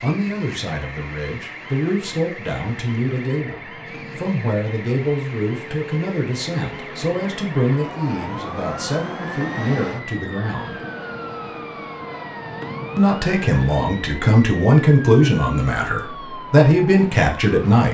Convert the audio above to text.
On the other side of the ridge the roof sloped down to meet a gable, from where the gable's roof took another descent, so as to bring the eaves about 70 feet nearer to the ground. It did not take him long to come to one conclusion on the matter, that he had been captured at night.